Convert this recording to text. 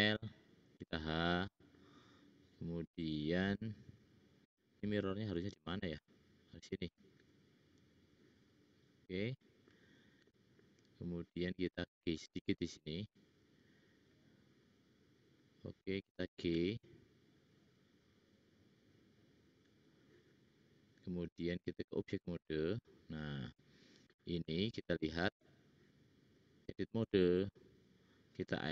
L, kita H. Kemudian ini mirrornya harusnya di mana ya? Di sini. Oke. Kemudian kita G sedikit di sini. Oke, kita G. Kemudian kita ke objek mode. Nah, ini kita lihat edit mode. Kita